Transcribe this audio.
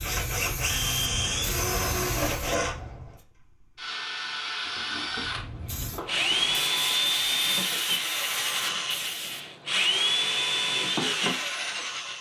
(no speech)